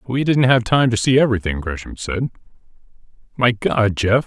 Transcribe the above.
"We didn't have time to see everything," Gresham said. "My God, Jeff,